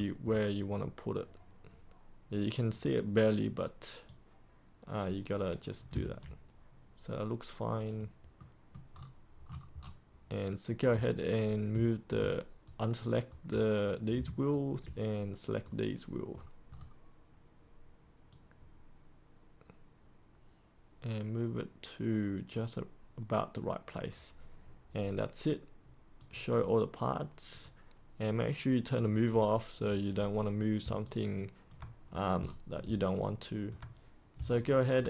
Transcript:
where you want to put it. You can see it barely, but you gotta just do that. So it looks fine. And so go ahead and unselect these wheels and select these wheels. And move it to just about the right place. And that's it. Show all the parts. And make sure you turn the move off, so you don't want to move something that you don't want to. So go ahead